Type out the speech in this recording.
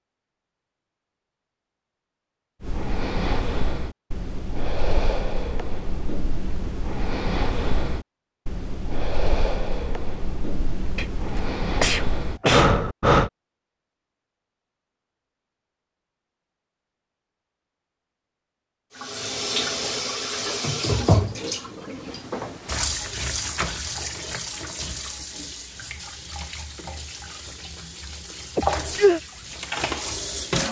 (no speech)